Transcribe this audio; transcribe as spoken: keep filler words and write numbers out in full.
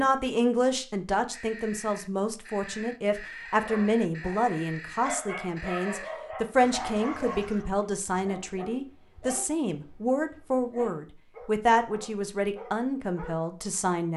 Not the English and Dutch think themselves most fortunate if, after many bloody and costly campaigns, the French king could be compelled to sign a treaty, the same, word for word, with that which he was ready uncompelled to sign now.